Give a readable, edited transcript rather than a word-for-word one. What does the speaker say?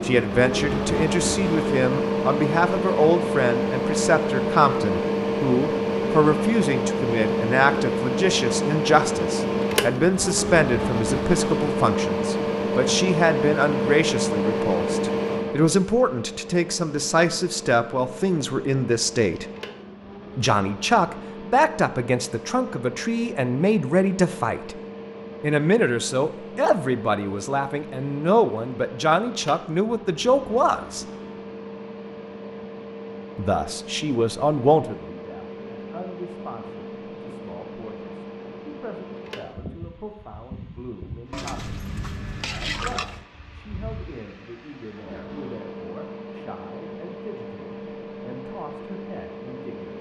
She had ventured to intercede with him on behalf of her old friend and preceptor Compton, who, for refusing to commit an act of flagitious injustice, had been suspended from his episcopal functions, but she had been ungraciously repulsed. It was important to take some decisive step while things were in this state. Johnny Chuck backed up against the trunk of a tree and made ready to fight. In a minute or so, everybody was laughing, and no one but Johnny Chuck knew what the joke was. Thus, she was unwontedly deaf and unresponsive to small portions. She presently fell into a profound gloom and poverty. And thus, she held in the eager man who therefore shied and fidgeted and tossed her head indignantly.